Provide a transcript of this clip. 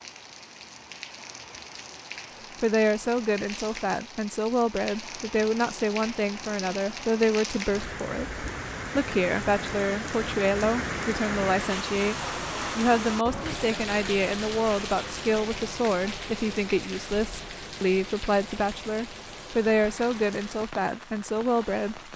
For they are so good and so fat, and so well bred, that they would not say one thing for another, though they were to burst for it. "Look here, bachelor Corchuelo," returned the licentiate, "you have the most mistaken idea in the world about skill with the sword, if you think it useless." "Leave," replied the bachelor, "for they are so good and so fat, and so well bred."